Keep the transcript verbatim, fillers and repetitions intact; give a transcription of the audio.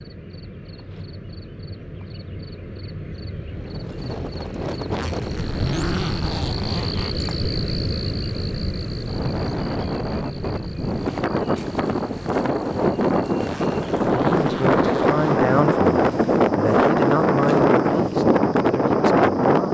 Down for me, but he did not mind in the least, but he keeps going on.